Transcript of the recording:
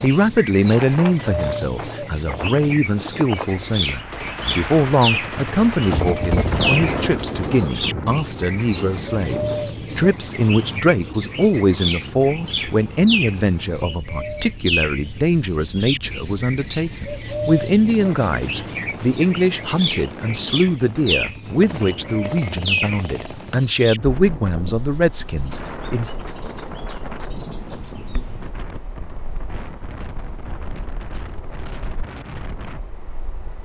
He rapidly made a name for himself as a brave and skillful sailor. Before long, accompanies Hawkins on his trips to Guinea after Negro slaves. Trips in which Drake was always in the fore when any adventure of a particularly dangerous nature was undertaken. With Indian guides, the English hunted and slew the deer with which the region abounded, and shared the wigwams of the redskins